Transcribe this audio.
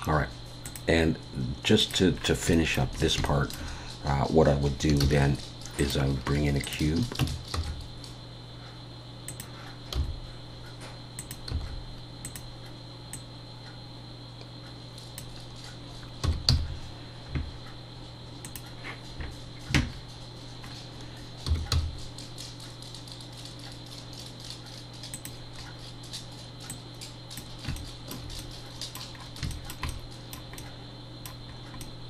All right, and just to finish up this part, what I would do then is I would bring in a cube.